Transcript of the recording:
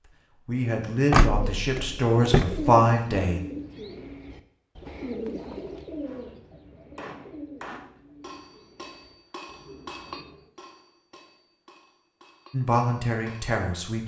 We had lived off the ship's stores for 5 days. Involuntary terror sweeps